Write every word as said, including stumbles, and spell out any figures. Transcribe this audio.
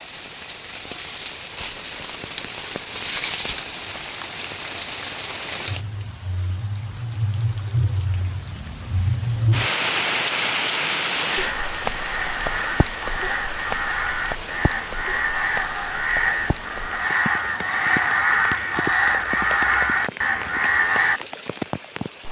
(no speech)